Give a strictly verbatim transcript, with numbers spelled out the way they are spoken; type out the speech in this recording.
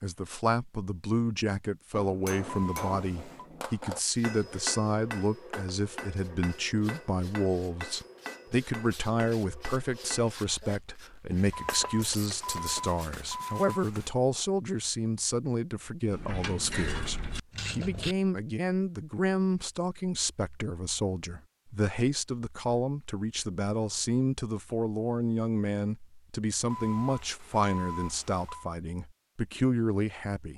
As the flap of the blue jacket fell away from the body, he could see that the side looked as if it had been chewed by wolves. They could retire with perfect self-respect and make excuses to the stars. However, the tall soldier seemed suddenly to forget all those fears. He became again the grim, stalking specter of a soldier. The haste of the column to reach the battle seemed to the forlorn young man to be something much finer than stout fighting, peculiarly happy.